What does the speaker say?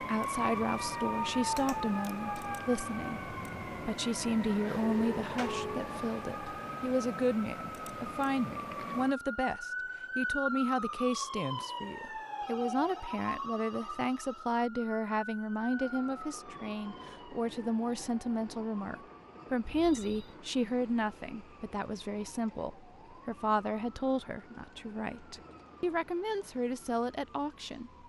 Outside Ralph's door, she stopped a moment, listening, but she seemed to hear only the hush that filled it. He was a good man, a fine man, one of the best. He told me how the case stands for you. It was not apparent whether the thanks applied to her having reminded him of his train or to the more sentimental remark. From Pansy, she heard nothing, but that was very simple. Her father had told her not to write. He recommends her to sell it at auction.